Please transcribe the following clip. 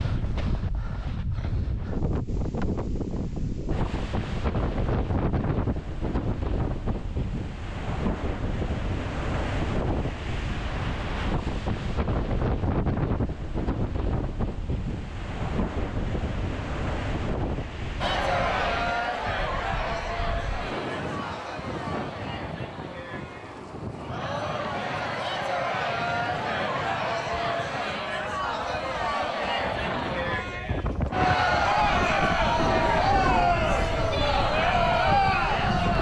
(no speech)